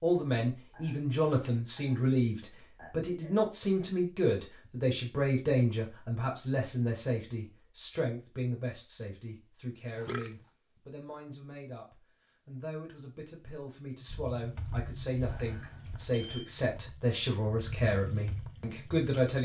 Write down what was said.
All the men, even Jonathan, seemed relieved, but it did not seem to me good that they should brave danger and perhaps lessen their safety, strength being the best safety, through care of me. But their minds were made up, and though it was a bitter pill for me to swallow, I could say nothing, save to accept their chivalrous care of me. Good that I tell you